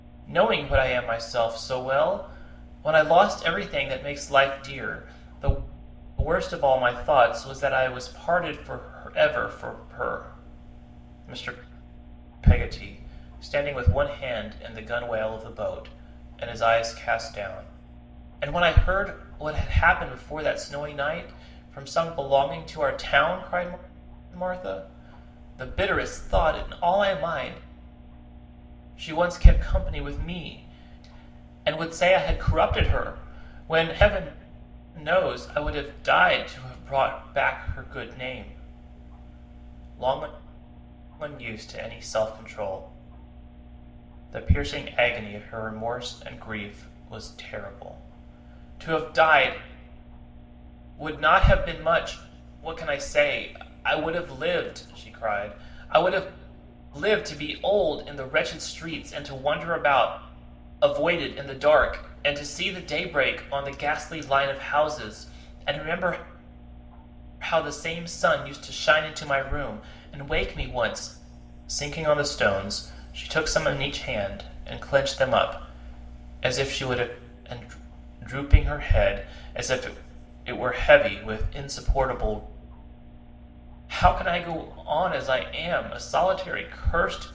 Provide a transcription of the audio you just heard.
knowing what I am myself so well, when I lost everything that makes life dear, the worst of all my thoughts was that I was parted forever from her. Mr. Peggotty, standing with one hand in the gunwale of the boat, and his eyes cast down. And when I heard what had happened before that snowy night, from some belonging to our town, cried Martha, the bitterest thought in all my mind. She once kept company with me, and would say I had corrupted her, when, heaven knows, I would have died to have brought back her good name. Long unused to any self-control, the piercing agony of her remorse and grief was terrible. To have died would not have been much. What can I say? I would have lived, she cried. I would have lived to be old in the wretched streets, and to wander about, avoided in the dark, and to see the daybreak on the ghastly line of houses, and remember how the same sun used to shine into my room, and wake me once. Sinking on the stones, she took some in each hand, and clenched them up, as if she would have, and drooping her head, as if it were heavy with insupportable. How can I go on as I am, a solitary, cursed